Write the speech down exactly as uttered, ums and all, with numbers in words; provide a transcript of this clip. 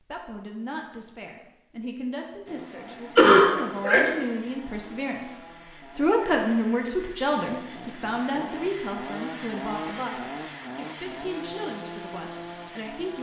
Beppo did not despair, and he conducted his search with considerable ingenuity and perseverance. Through a cousin who works with Gelder, he found out the retail firms who had bought the busts, paid fifteen shillings for the bust, and I think